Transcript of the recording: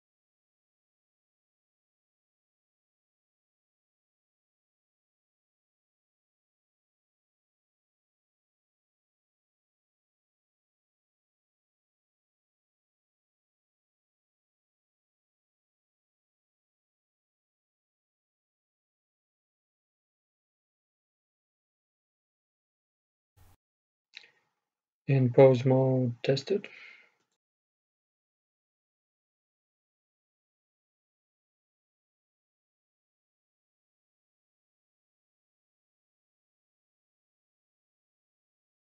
In pause mode, tested.